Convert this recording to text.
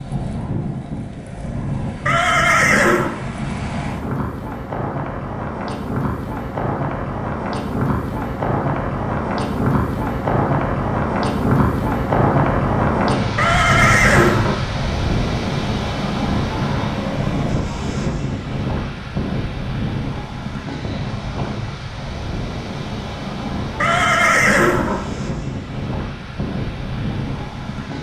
(no speech)